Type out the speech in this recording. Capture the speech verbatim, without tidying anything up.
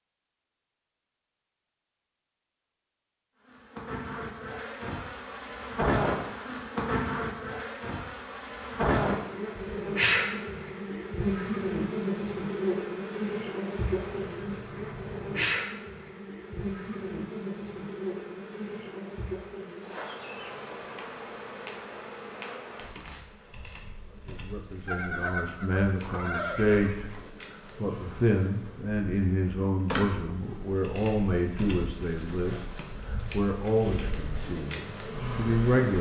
Represented our man upon the stage, but within and in his own bosom, where all may do as they list, where all is concealed, to be regular.